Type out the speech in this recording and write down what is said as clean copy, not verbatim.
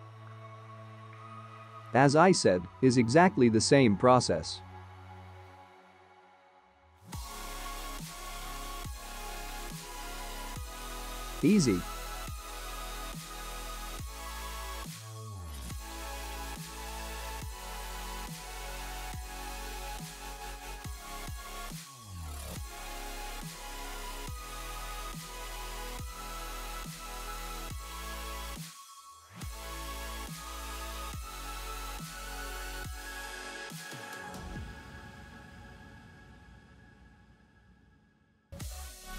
As I said, is exactly the same process. Easy.